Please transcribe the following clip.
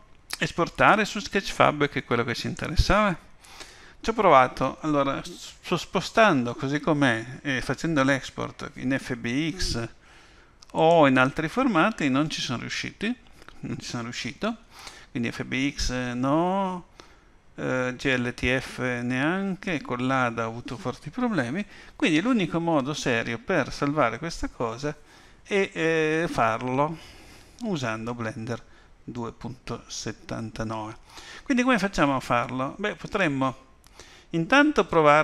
esportare su Sketchfab, che è quello che ci interessava. Ci ho provato, allora spostando così com'è e facendo l'export in FBX o in altri formati non ci sono riuscito, quindi FBX no, GLTF neanche, con l'ADA ho avuto forti problemi, quindi l'unico modo serio per salvare questa cosa è farlo usando Blender 2.79. Quindi come facciamo a farlo? Beh, potremmo intanto provare